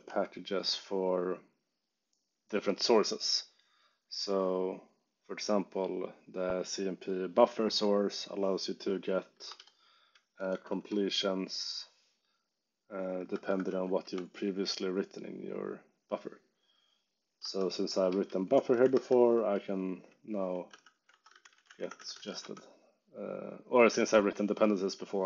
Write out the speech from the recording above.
packages for different sources. So for example, the CMP buffer source allows you to get completions depending on what you've previously written in your buffer. So since I've written buffer here before, I can now get suggested. Or since I've written dependencies before,